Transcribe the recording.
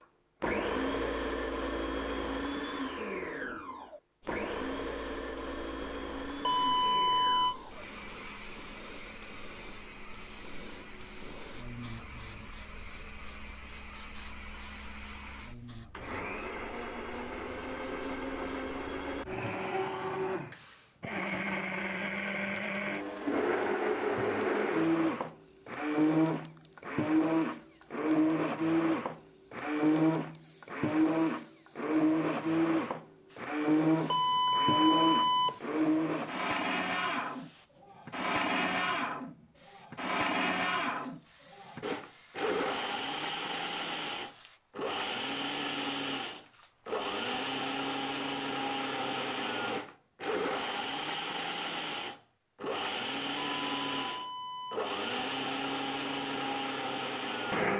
(no speech)